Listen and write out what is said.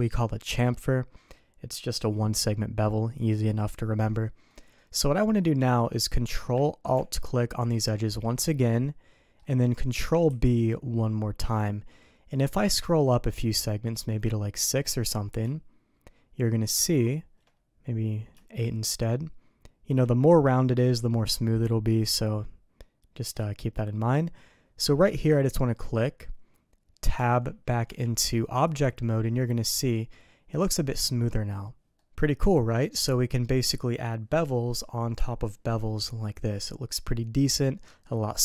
we call a chamfer. It's just a 1-segment bevel, easy enough to remember. So what I want to do now is Control-Alt-click on these edges once again, and then Control-B one more time. And if I scroll up a few segments, maybe to like 6 or something, you're going to see, maybe 8 instead, you know, the more round it is, the more smooth it'll be, so just keep that in mind. So right here, I just want to click, tab back into object mode, and you're going to see it looks a bit smoother now. Pretty cool, right? So we can basically add bevels on top of bevels like this. It looks pretty decent, a lot